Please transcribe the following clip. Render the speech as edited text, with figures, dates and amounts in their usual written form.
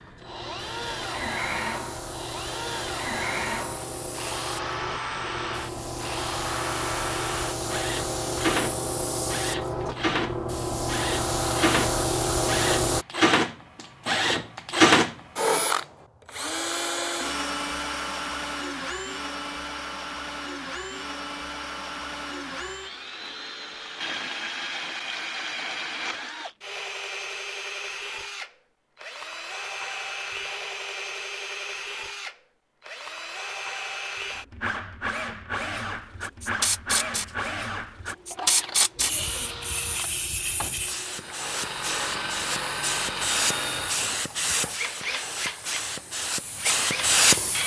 (no speech)